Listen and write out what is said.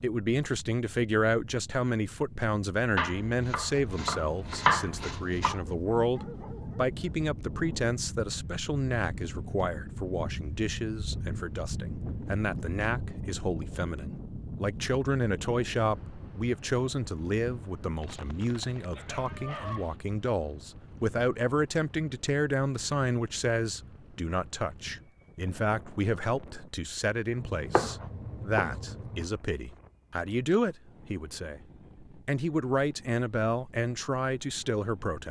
It would be interesting to figure out just how many foot-pounds of energy men have saved themselves since the creation of the world by keeping up the pretense that a special knack is required for washing dishes and for dusting, and that the knack is wholly feminine. Like children in a toy shop, we have chosen to live with the most amusing of talking and walking dolls, without ever attempting to tear down the sign which says, "Do not touch." In fact, we have helped to set it in place. That is a pity. "How do you do it?" he would say. And he would write Annabelle and try to still her protest.